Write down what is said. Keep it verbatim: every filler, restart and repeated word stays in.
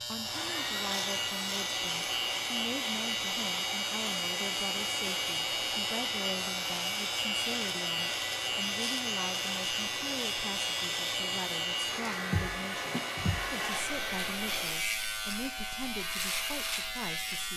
On Henry's arrival from Woodson, he made known to him and Eleanor their brother's safety, congratulating them with sincerity on it, and reading aloud the most material passages of the letter with strong indignation. And to sit by the Mitchells, and they pretended to be quite surprised to see